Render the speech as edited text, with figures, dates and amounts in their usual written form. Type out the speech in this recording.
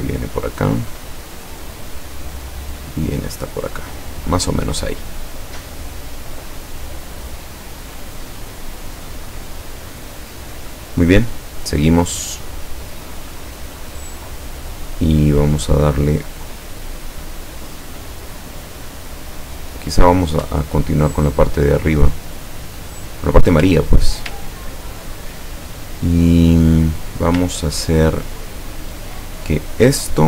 Viene por acá. Y viene hasta por acá. Más o menos ahí. Muy bien, seguimos. Y vamos a darle... Quizá vamos a continuar con la parte de arriba. Con la parte amarilla, pues. Y vamos a hacer que esto